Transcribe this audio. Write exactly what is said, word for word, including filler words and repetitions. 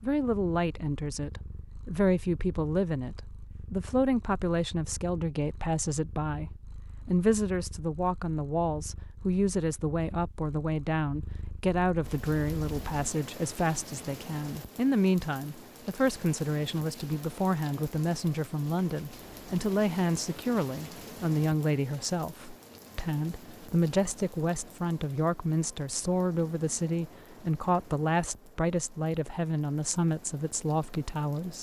Very little light enters it. Very few people live in it. The floating population of Skeldergate passes it by, and visitors to the walk on the walls, who use it as the way up or the way down, get out of the dreary little passage as fast as they can. In the meantime, the first consideration was to be beforehand with the messenger from London, and to lay hands securely on the young lady herself. And the majestic west front of York Minster soared over the city and caught the last brightest light of heaven on the summits of its lofty towers.